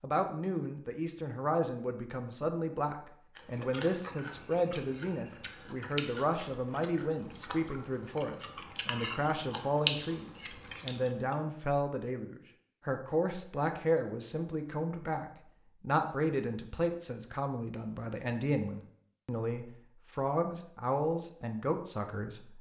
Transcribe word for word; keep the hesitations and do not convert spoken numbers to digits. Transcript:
About noon the eastern horizon would become suddenly black, and when this had spread to the zenith, we heard the rush of a mighty wind sweeping through the forest, and the crash of falling trees, and then down fell the deluge. Her coarse black hair was simply combed back, not braided into plaits as commonly done by the Andean women. Occasionally frogs, owls, and goat suckers